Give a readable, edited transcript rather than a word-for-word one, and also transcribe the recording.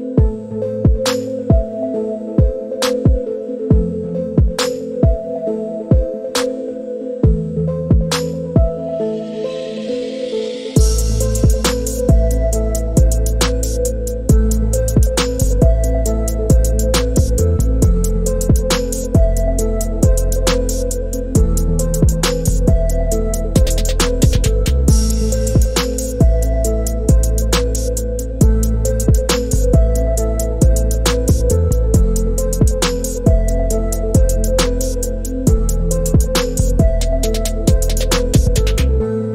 (no speech)